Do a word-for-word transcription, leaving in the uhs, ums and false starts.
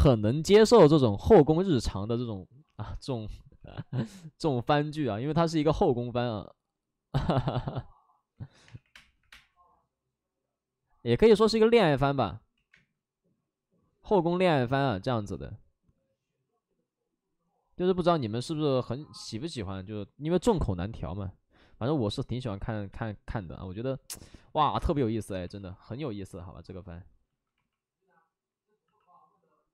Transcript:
很能接受这种后宫日常的这种啊这种这种番剧啊，因为它是一个后宫番啊，也可以说是一个恋爱番吧，后宫恋爱番啊，这样子的。就是不知道你们是不是很喜不喜欢，就因为众口难调嘛。反正我是挺喜欢看看看的啊，我觉得哇特别有意思哎，真的很有意思，好吧这个番。